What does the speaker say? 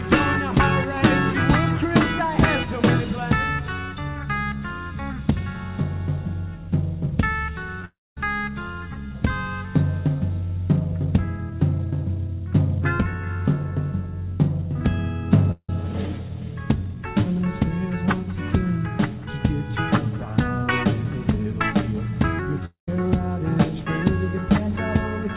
(no speech)